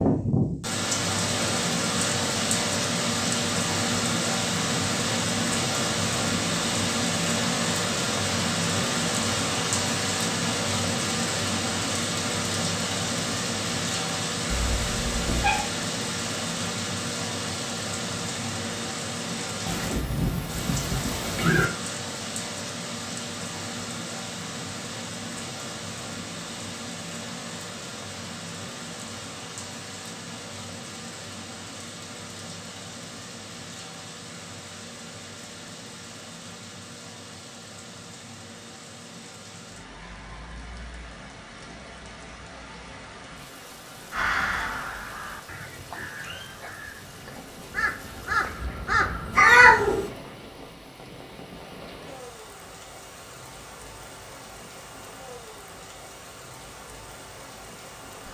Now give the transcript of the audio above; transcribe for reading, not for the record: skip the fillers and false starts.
(no speech)